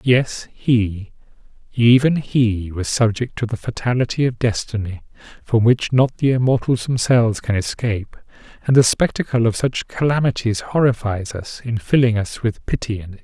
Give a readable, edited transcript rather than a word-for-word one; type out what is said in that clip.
Yes, he, even he, was subject to the fatality of destiny, from which not the immortals themselves can escape, and the spectacle of such calamities horrifies us in filling us with pity and